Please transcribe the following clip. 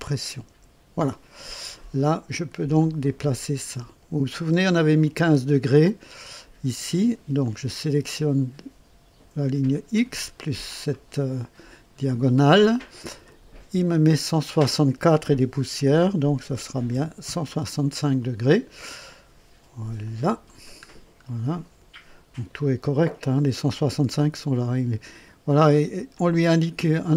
pression. Voilà. Là, je peux donc déplacer ça. Vous vous souvenez, on avait mis 15 degrés ici. Donc, je sélectionne la ligne X plus cette diagonale. Il me met 164 et des poussières. Donc, ça sera bien 165 degrés. Voilà. Voilà. Donc, tout est correct. Hein, les 165 sont là réglés. Voilà. Et on lui indique un